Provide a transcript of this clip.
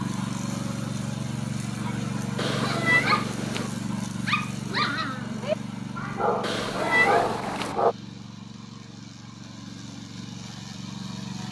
(no speech)